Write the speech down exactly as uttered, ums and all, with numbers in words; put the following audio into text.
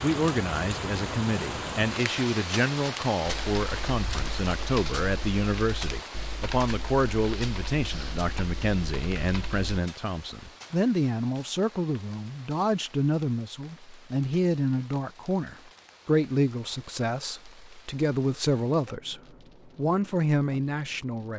We organized as a committee and issued a general call for a conference in October at the university, upon the cordial invitation of Doctor Mackenzie and President Thompson. Then the animal circled the room, dodged another missile, and hid in a dark corner. Great legal success, together with several others, won for him a national record.